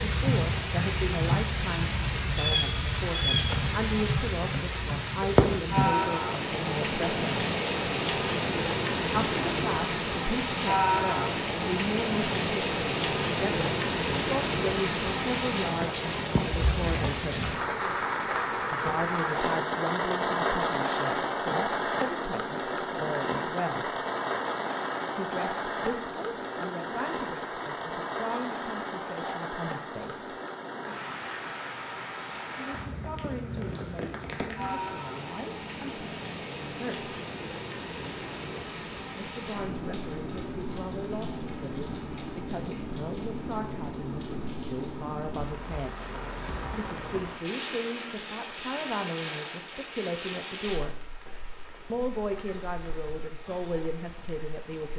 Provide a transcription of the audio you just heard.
before there had been a lifetime experiment for him, and he had put off this one, idly in favour of something more pressing. After the fast, the brief checked well, and the more motivation together, thought Willie for several yards into the corridor things. The gardener was hard grumbling to the cooking shed, so for the present, all was well. He dressed briskly and went round to breakfast with a frown of concentration upon his face. He was discovering to his amazement that he was still alive and hurt. Mr. Barnes reckoned had been rather lost at Willie, because its pearls of sarcasm had been so far above his head. He could see through trees the fat caravan owner gesticulating at the door. A small boy came down the road and saw William hesitating at the open